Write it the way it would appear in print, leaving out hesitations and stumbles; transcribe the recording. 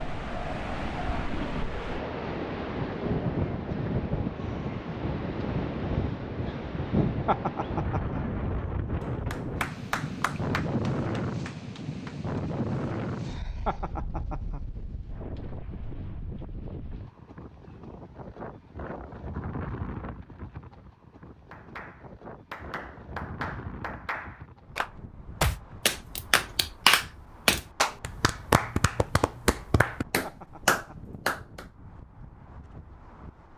(no speech)